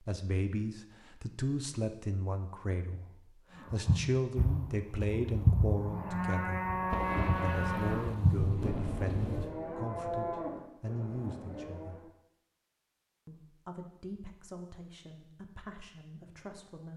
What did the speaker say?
As babies, the two slept in one cradle. As children, they played and quarreled together. And as boy and girl, they defended, comforted, and amused each other. Of a deep exaltation, a passion of trustfulness.